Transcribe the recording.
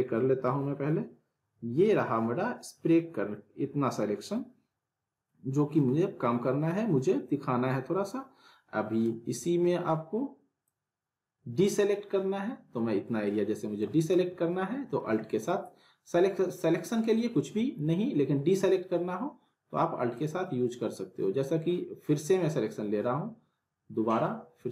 कर लेता हूं मैं पहले। ये रहा मेरा स्प्रे कर इतना सिलेक्शन जो कि मुझे काम करना है, मुझे दिखाना है थोड़ा सा। अभी इसी में आपको डीसेलेक्ट करना है, तो मैं इतना एरिया जैसे मुझे डीसेलेक्ट करना है तो अल्ट के साथ सिलेक्शन के लिए कुछ भी नहीं, लेकिन डीसेलेक्ट करना हो तो आप अल्ट के साथ यूज कर सकते हो। जैसा कि फिर से मैं सिलेक्शन ले रहा हूं दोबारा, फिर